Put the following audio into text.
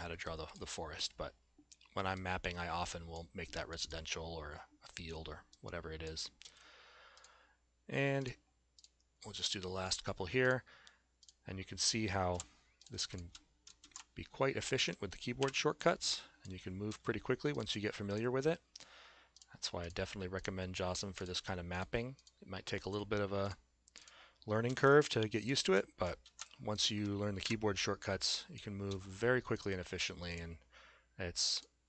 how to draw the forest, but when I'm mapping, I often will make that residential or a field or whatever it is. And we'll just do the last couple here, and you can see how this can be quite efficient with the keyboard shortcuts, and you can move pretty quickly once you get familiar with it. That's why I definitely recommend JOSM for this kind of mapping. It might take a little bit of a learning curve to get used to it, but once you learn the keyboard shortcuts, you can move very quickly and efficiently, and it's